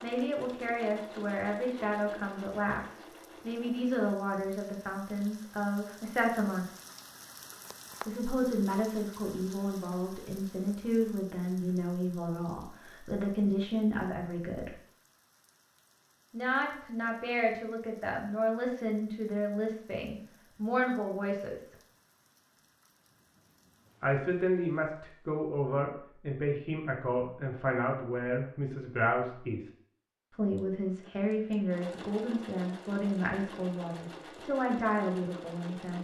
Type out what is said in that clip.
Maybe it will carry us to where every shadow comes at last. Maybe these are the waters of the fountains of Sassamon. The supposed metaphysical evil involved in finitude would then be no evil at all, but the condition of every good. Nod could not bear to look at them, nor listen to their lisping, mournful voices. I certainly must go over and pay him a call and find out where Mrs. Grouse is. With his hairy fingers, golden sands floating in the ice-cold water. Till I die, O beautiful one said.